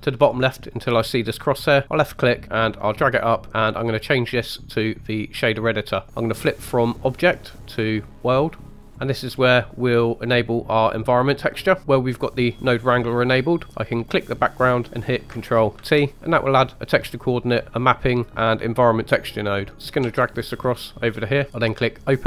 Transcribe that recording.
to the bottom left until I see this crosshair. I'll left click and I'll drag it up, and I'm going to change this to the shader editor. I'm going to flip from object to world, and this is where we'll enable our environment texture. Where we've got the Node Wrangler enabled, I can click the background and hit Ctrl T, and that will add a texture coordinate, a mapping and environment texture node. Just going to drag this across over to here. I'll then click open.